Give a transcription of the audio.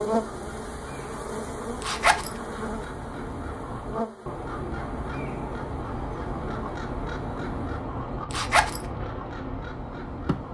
(no speech)